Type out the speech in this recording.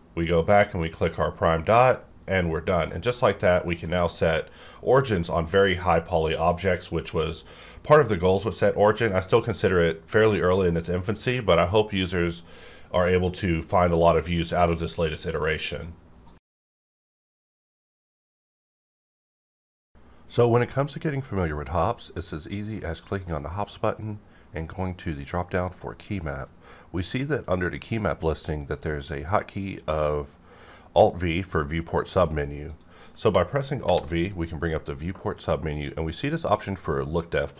We go back and we click our prime dot, and we're done. And just like that, we can now set origins on very high poly objects, which was part of the goals with set origin. I still consider it fairly early in its infancy, but I hope users are able to find a lot of use out of this latest iteration. So when it comes to getting familiar with hops, it's as easy as clicking on the hops button and going to the drop down for key map. We see that under the key map listing that there's a hotkey of Alt-V for viewport submenu. So by pressing Alt-V, we can bring up the viewport submenu, and we see this option for look def